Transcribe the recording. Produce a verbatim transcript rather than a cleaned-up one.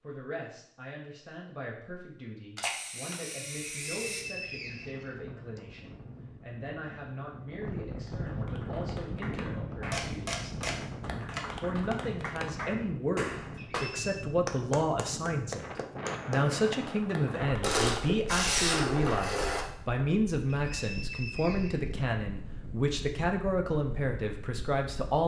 For the rest, I understand by a perfect duty, one that admits no exception in favor of inclination, and then I have not merely external but also internal pursuits. For nothing has any worth except what the law assigns it. Now such a kingdom of ends would be actually realized by means of maxims conforming to the canon which the categorical imperative prescribes to all